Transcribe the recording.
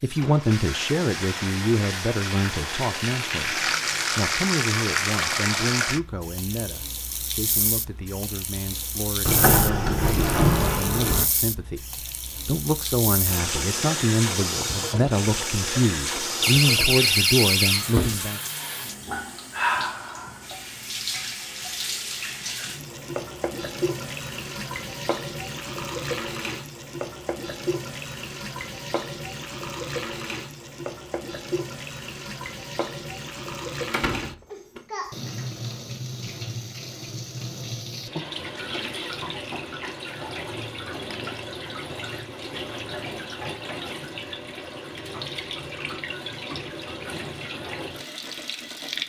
If you want them to share it with you, you had better learn to talk naturally. Now come over here at once and bring Bruco and Netta. Jason looked at the older man's florid with sympathy. Don't look so unhappy. It's not the end of the world. Netta looked confused, leaning towards the door, then looking back.